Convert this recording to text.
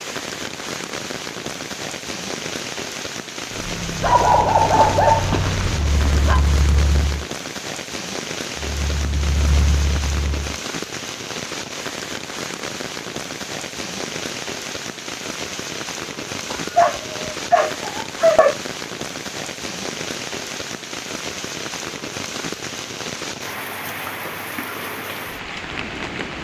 (no speech)